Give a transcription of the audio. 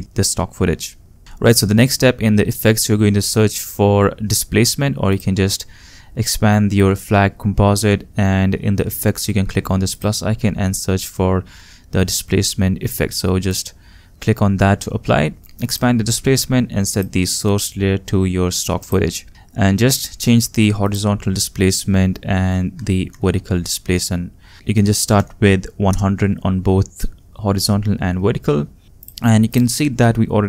the stock footage. Right, so the next step in the effects, you're going to search for displacement, or you can just expand your flag composite, and in the effects you can click on this plus icon and search for the displacement effect. So just click on that to apply it, expand the displacement and set the source layer to your stock footage, and just change the horizontal displacement and the vertical displacement. You can just start with 100 on both horizontal and vertical, and you can see that we already